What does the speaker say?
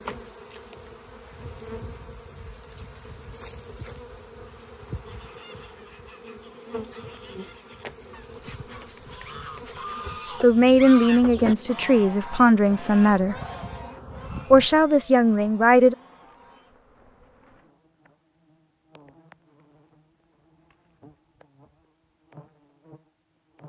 The maiden leaning against a tree as if pondering some matter. Or shall this youngling ride it?